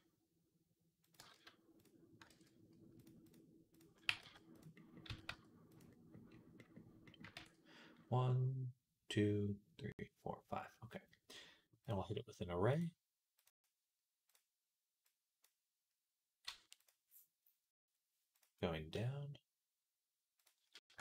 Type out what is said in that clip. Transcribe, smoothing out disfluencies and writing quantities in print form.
1, 2, 3, 4, 5. Okay. And we'll hit it with an array. Going down.